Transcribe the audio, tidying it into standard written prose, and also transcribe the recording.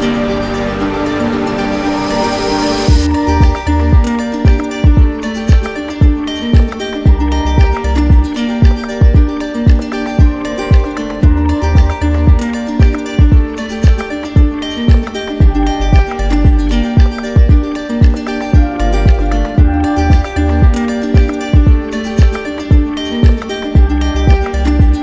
(no speech)